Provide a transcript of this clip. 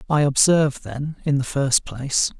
I observe then, in the first place,